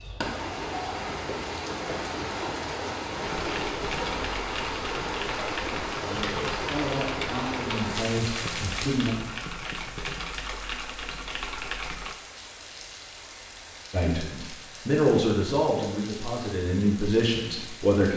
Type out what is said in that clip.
Follow up after the base is good enough. Right. Minerals are dissolved and redeposited in new positions, whether